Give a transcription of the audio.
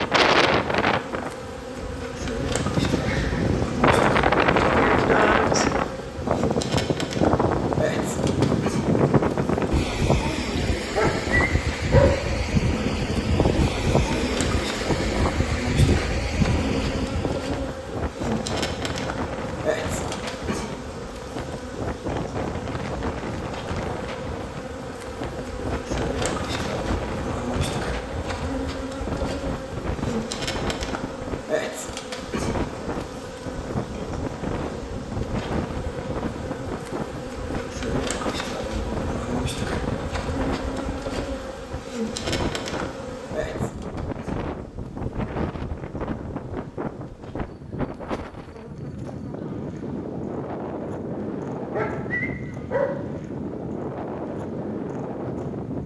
(no speech)